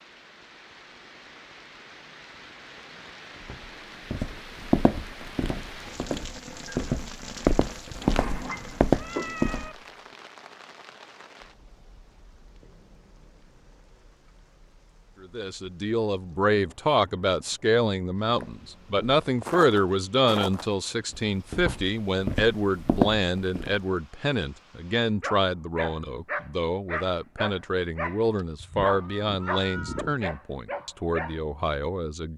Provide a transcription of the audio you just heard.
This a deal of brave talk about scaling the mountains, but nothing further was done until 1650, when Edward Bland and Edward Pennant again tried the Roanoke, though without penetrating the wilderness far beyond Lane's turning point toward the Ohio as a